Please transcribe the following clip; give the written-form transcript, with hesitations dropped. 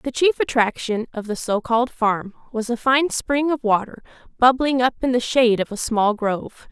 The chief attraction of the so-called farm was a fine spring of water bubbling up in the shade of a small grove.